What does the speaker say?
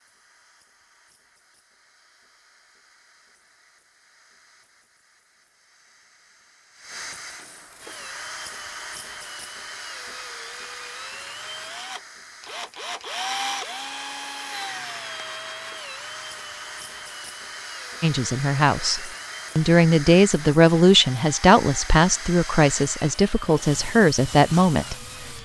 Changes in her house. And during the days of the revolution has doubtless passed through a crisis as difficult as hers at that moment.